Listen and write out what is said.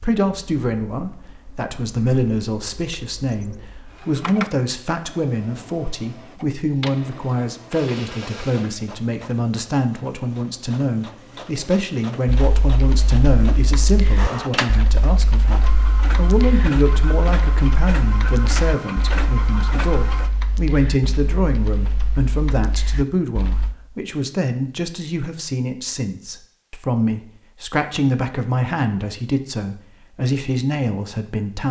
Prudence Duvernois, that was the milliner's auspicious name, was one of those fat women of 40 with whom one requires very little diplomacy to make them understand what one wants to know, especially when what one wants to know is as simple as what I had to ask of her. A woman who looked more like a companion than a servant opened the door. We went into the drawing room, and from that to the boudoir, which was then just as you have seen it since, from me, scratching the back of my hand as he did so, as if his nails had been